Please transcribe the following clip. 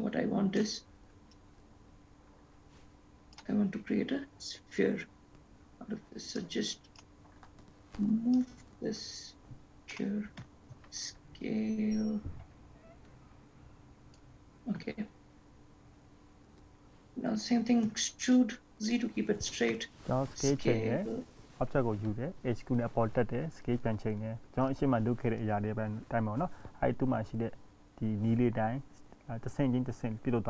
what I want is, I want to create a sphere out of this. So just move this here, scale. Okay. Now same thing, extrude Z to keep it straight. Scale. Object को use है, HQ ने apported है, scale pen change है. जो इसे मैं do करे यार ये pen time हो ना, I to मैं इसे दी नीले time, the same thing pillow